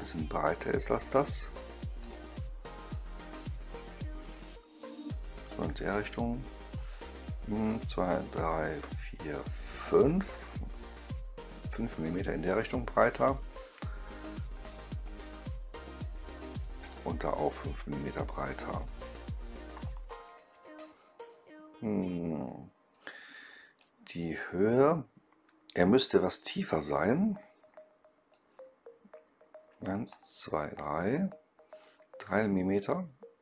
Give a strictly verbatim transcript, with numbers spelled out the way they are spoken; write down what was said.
bisschen breiter ist als das. So in der Richtung. zwei, drei, vier, fünf. fünf Millimeter in der Richtung breiter. Und da auch fünf Millimeter breiter. Hm. Die Höhe, er müsste was tiefer sein. eins, zwei, drei. drei Millimeter.